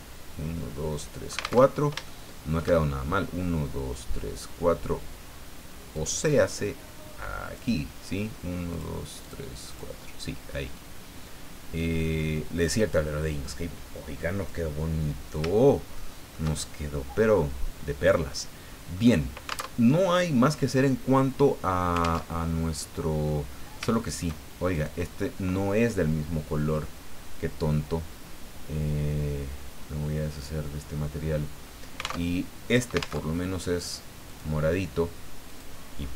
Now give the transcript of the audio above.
1, 2, 3, 4. No ha quedado nada mal. 1, 2, 3, 4. O se hace aquí, ¿sí? 1, 2, 3, 4. Sí, ahí. Le decía el tablero de Inkscape. Oiga, nos quedó bonito. Nos quedó, pero de perlas. Bien. No hay más que hacer en cuanto a nuestro... Solo que sí. Oiga, este no es del mismo color. Qué tonto. Me voy a deshacer de este material. Y este por lo menos es moradito.